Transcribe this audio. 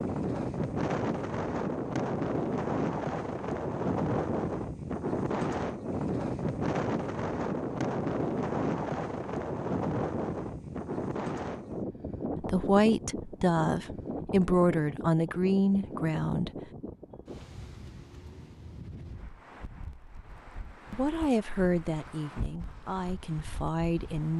The white dove embroidered on the green ground. What I have heard that evening, I confide in